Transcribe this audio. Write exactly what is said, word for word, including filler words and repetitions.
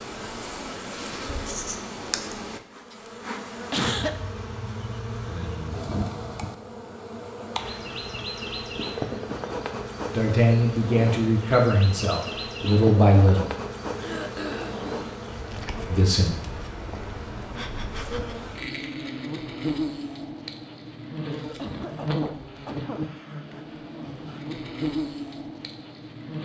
D'Artagnan began to recover himself, little by little. Listen.